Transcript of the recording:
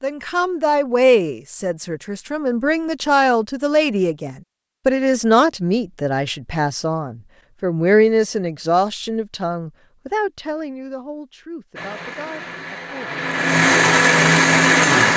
"Then come thy way," said Sir Tristram, "and bring the child to the lady again. But it is not meet that I should pass on, from weariness and exhaustion of tongue, without telling you the whole truth about the garden."